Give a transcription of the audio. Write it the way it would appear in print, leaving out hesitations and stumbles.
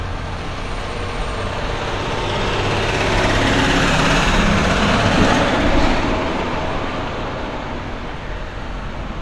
(no speech)